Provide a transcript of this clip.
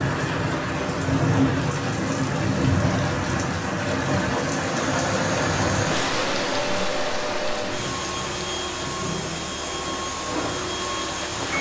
(no speech)